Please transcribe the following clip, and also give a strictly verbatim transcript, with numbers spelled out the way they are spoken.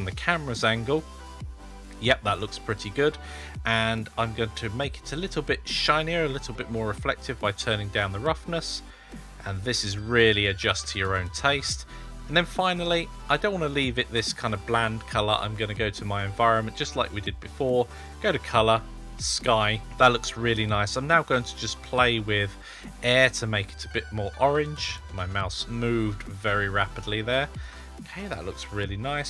the camera's angle. Yep, that looks pretty good. And I'm going to make it a little bit shinier, a little bit more reflective by turning down the roughness. And this is really adjust to your own taste. And then finally, I don't want to leave it this kind of bland color. I'm going to go to my environment just like we did before. Go to color, sky. That looks really nice. I'm now going to just play with air to make it a bit more orange. My mouse moved very rapidly there. Okay, that looks really nice.